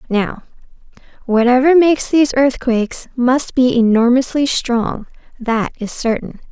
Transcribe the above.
Now, whatever makes these earthquakes must be enormously strong, that is certain.